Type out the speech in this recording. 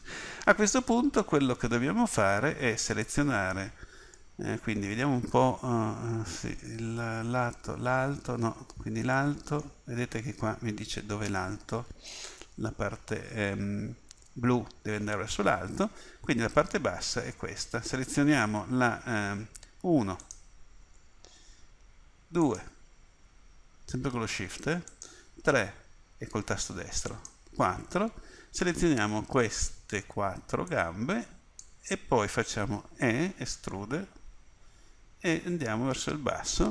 A questo punto quello che dobbiamo fare è selezionare, quindi vediamo un po' quindi l'alto, vedete che qua mi dice dove l'alto, la parte blu deve andare verso l'alto, quindi la parte bassa è questa. Selezioniamo la 1, 2, sempre con lo shift, 3 e col tasto destro, 4, selezioniamo queste 4 gambe e poi facciamo estrude e andiamo verso il basso.